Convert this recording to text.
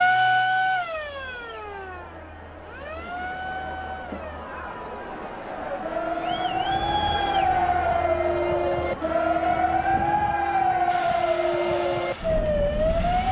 (no speech)